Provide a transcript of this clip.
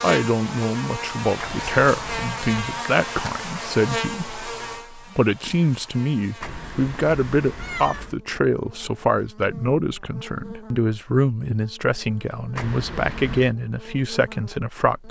"I don't know much about the tariff and things of that kind," said he, "but it seems to me we've got a bit off the trail so far as that note is concerned." Into his room in his dressing gown, and was back again in a few seconds in a frock